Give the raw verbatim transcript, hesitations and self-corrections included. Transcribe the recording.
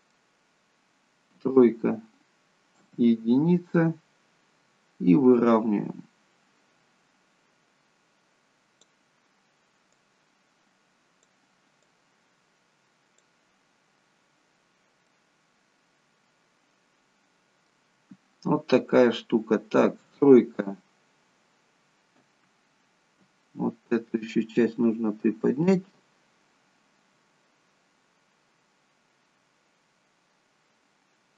тройка, единица и выравниваем. Вот такая штука. Так, тройка. Вот эту еще часть нужно приподнять.